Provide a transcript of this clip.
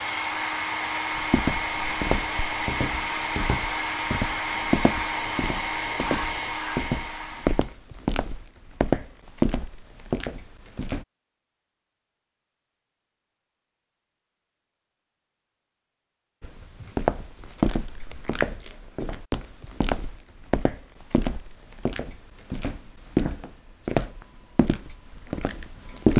(no speech)